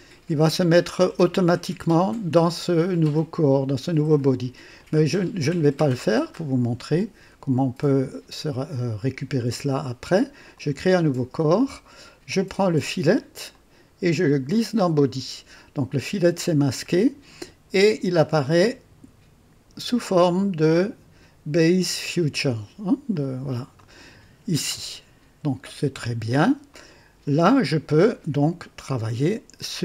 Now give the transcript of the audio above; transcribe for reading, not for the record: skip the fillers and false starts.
il va se mettre automatiquement dans ce nouveau corps, dans ce nouveau body. Mais je ne vais pas le faire pour vous montrer comment on peut récupérer cela après. Je crée un nouveau corps, je prends le filet et je le glisse dans body. Donc le filet s'est masqué et il apparaît sous forme de base future, hein, voilà, ici. Donc c'est très bien. Là, je peux donc travailler sur